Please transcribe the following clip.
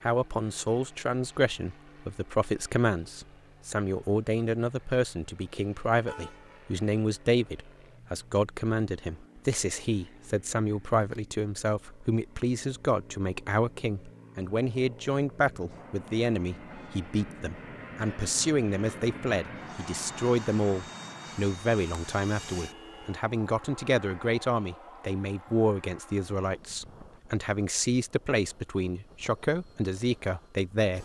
How upon Saul's transgression of the prophet's commands, Samuel ordained another person to be king privately, whose name was David, as God commanded him. "This is he," said Samuel privately to himself, "whom it pleases God to make our king." And when he had joined battle with the enemy, he beat them, and pursuing them as they fled, he destroyed them all, no very long time afterward. And having gotten together a great army, they made war against the Israelites. And having seized the place between Shochoh and Azekah, they there